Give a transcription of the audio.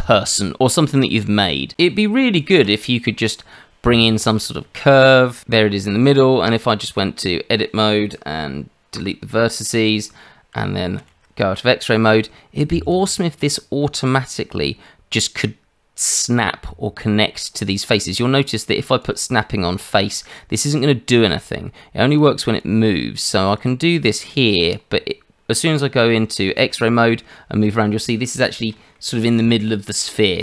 person or something that you've made. It'd be really good if you could just bring in some sort of curve. There it is in the middle, and if I just went to edit mode and delete the vertices and then go out of X-ray mode, it'd be awesome if this automatically just could snap or connect to these faces. You'll notice that if I put snapping on face, this isn't going to do anything. It only works when it moves. So I can do this here, but as soon as I go into X-ray mode and move around, you'll see this is actually sort of in the middle of the sphere.